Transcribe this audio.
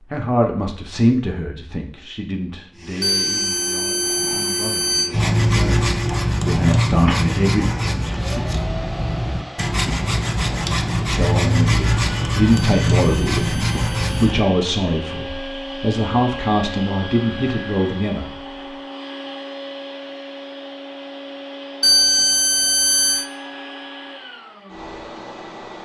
How hard it must have seemed to her to think she didn't dare even starting everything. So I didn't take what it was, which I was sorry for, as the half-caste and I didn't hit it well together.